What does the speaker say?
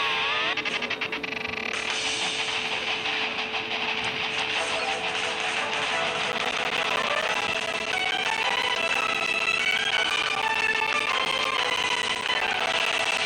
(no speech)